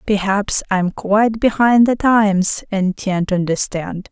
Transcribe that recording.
Perhaps I'm quite behind the times and can't understand.